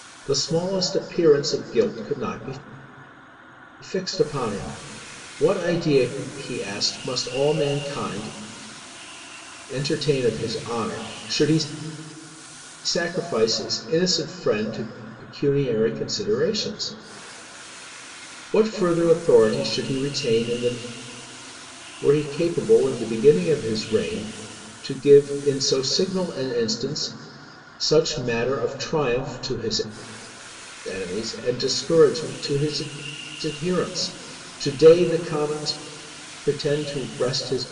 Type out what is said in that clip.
The smallest appearance of guilt could not be fixed upon him. What idea, he asked, must all mankind entertain of his honor? Should he sacrifice his innocent friend to pecuniary considerations? What further authority should he retain were he capable, in the beginning of his reign, to give in so signal an instance such matter of triumph to his enemies and discouragement to his adherents? Today the Commons pretend to rest his